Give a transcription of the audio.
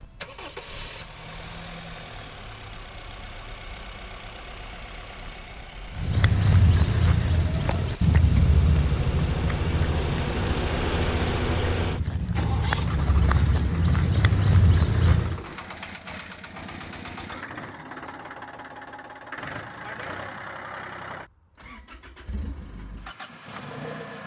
(no speech)